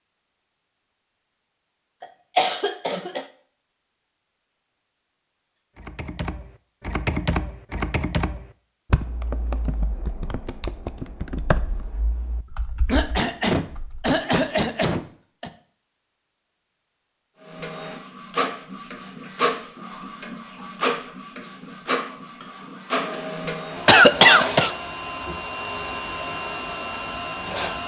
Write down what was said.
(no speech)